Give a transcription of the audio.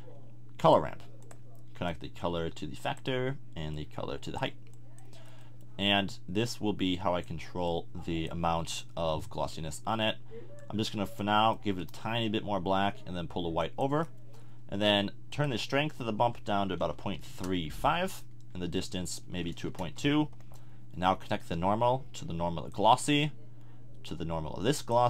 color ramp. Connect the color to the factor and the color to the height. And this will be how I control the amount of glossiness on it. I'm just going to, for now, give it a tiny bit more black and then pull the white over. And then turn the strength of the bump down to about a 0.35 and the distance maybe to a 0.2. And now connect the normal to the normal of glossy, to the normal of this glossy.